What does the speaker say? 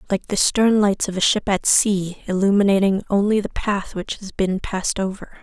like the stern lights of a ship at sea, illuminating only the path which has been passed over.